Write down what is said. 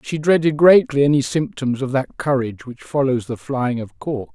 She dreaded greatly any symptoms of that courage which follows the flying of cork.